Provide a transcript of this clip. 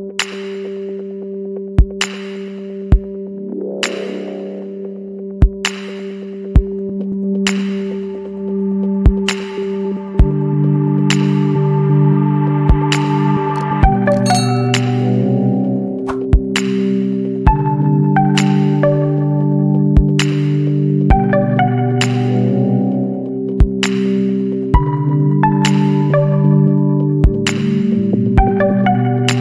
(no speech)